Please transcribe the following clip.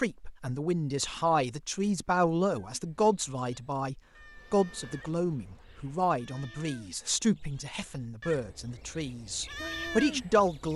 creep and the wind is high, the trees bow low as the gods ride by, gods of the gloaming who ride on the breeze, stooping to heaven the birds and the trees. But each dull